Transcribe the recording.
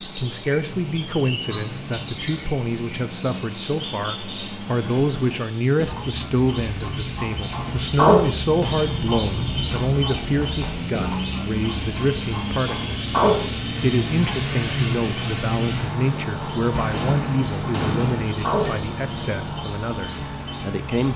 It can scarcely be coincidence that the two ponies which have suffered so far are those which are nearest the stove end of the stable. The snow is so hard blown that only the fiercest gusts raise the drifting particles. It is interesting to note the balance of nature whereby one evil is eliminated by the excess of another. And it came